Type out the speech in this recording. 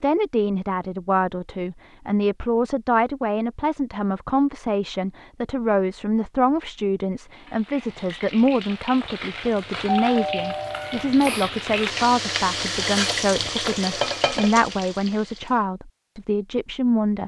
Then the Dean had added a word or two, and the applause had died away in a pleasant hum of conversation that arose from the throng of students and visitors that more than comfortably filled the gymnasium. Mrs. Medlock had said his father's back had begun to show its crookedness in that way when he was a child. Of the Egyptian wonder